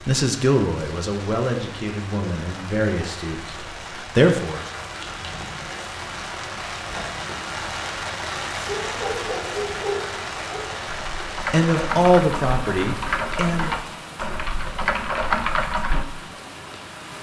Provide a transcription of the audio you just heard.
Mrs. Gilroy was a well-educated woman and very astute. Therefore, and of all the property and